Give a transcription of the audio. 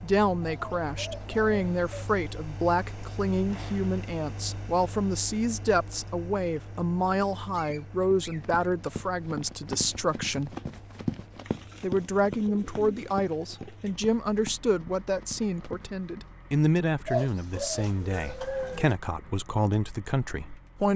Down they crashed, carrying their freight of black, clinging human ants, while from the sea's depths a wave, a mile high, rose and battered the fragments to destruction. They were dragging them toward the idols, and Jim understood what that scene portended. In the mid-afternoon of this same day, Kennicott was called into the country.